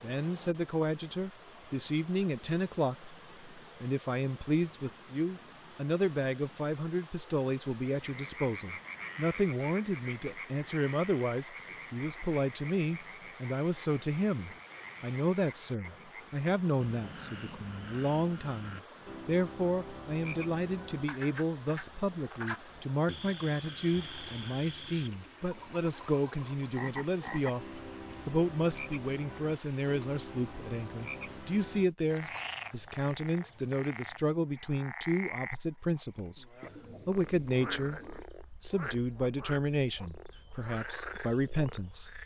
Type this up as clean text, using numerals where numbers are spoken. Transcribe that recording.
"Then," said the coadjutor, "this evening at 10 o'clock, and if I am pleased with you, another bag of 500 pistoles will be at your disposal." Nothing warranted me to answer him otherwise. He was polite to me, and I was so to him. "I know that, sir. I have known that," said the Queen, "a long time. Therefore I am delighted to be able thus publicly to mark my gratitude and my esteem. But let us go," continued De Winter. "Let us be off. The boat must be waiting for us, and there is our sloop at anchor. Do you see it there?" His countenance denoted the struggle between two opposite principles: a wicked nature, subdued by determination, perhaps by repentance.